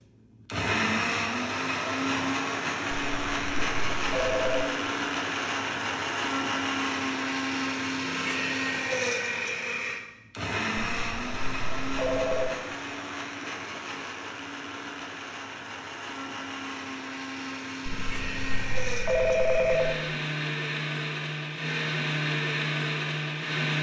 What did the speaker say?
(no speech)